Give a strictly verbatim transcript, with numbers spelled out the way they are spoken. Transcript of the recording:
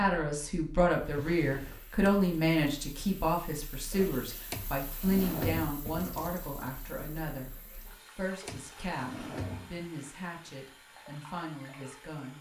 Hatteras, who brought up the rear, could only manage to keep off his pursuers by flinging down one article after another. First his cap, then his hatchet, and finally his gun.